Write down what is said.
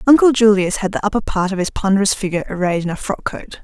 Uncle Julius had the upper part of his ponderous figure arrayed in a frock coat.